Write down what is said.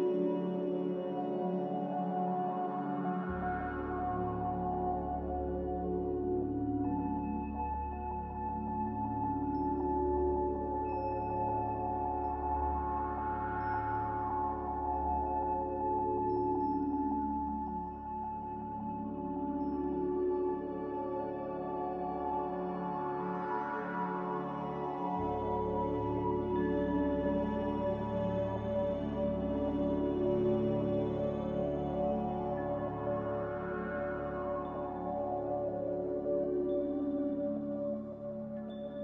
(no speech)